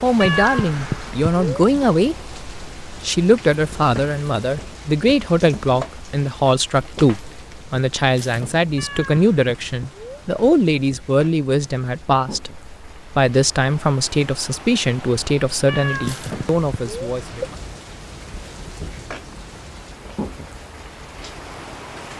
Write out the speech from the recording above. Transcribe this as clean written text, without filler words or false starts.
Oh, my darling, you're not going away? She looked at her father and mother. The great hotel clock in the hall struck 2, and the child's anxieties took a new direction. The old lady's worldly wisdom had passed, by this time, from a state of suspicion to a state of certainty. The tone of his voice